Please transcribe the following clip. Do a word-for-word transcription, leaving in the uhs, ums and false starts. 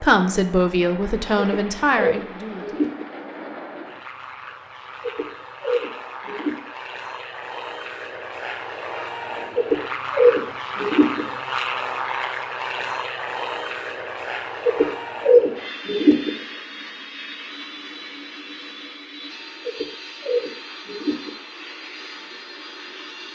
"Come," said Beauville, with a tone of entire incredulity.